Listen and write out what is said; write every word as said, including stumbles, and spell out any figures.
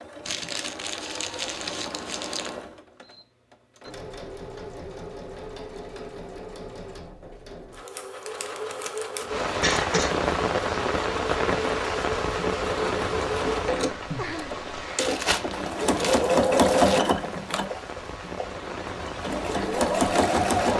(no speech)